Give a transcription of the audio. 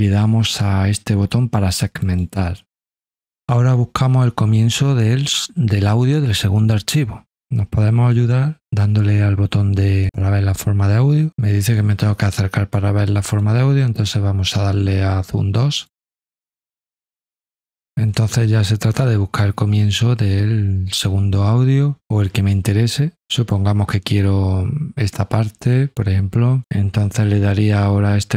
Le damos a este botón para segmentar. Ahora buscamos el comienzo del audio del segundo archivo. Nos podemos ayudar dándole al botón para ver la forma de audio. Me dice que me tengo que acercar para ver la forma de audio, entonces vamos a darle a Zoom 2. Entonces ya se trata de buscar el comienzo del segundo audio o el que me interese. Supongamos que quiero esta parte, por ejemplo. Entonces le daría ahora a este